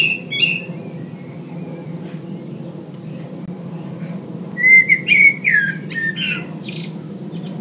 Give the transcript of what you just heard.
(no speech)